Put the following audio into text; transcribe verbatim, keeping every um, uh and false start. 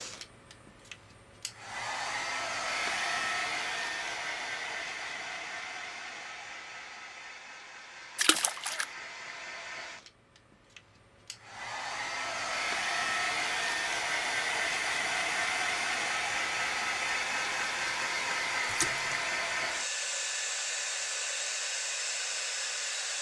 (no speech)